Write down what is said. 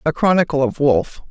A Chronicle of Wolf.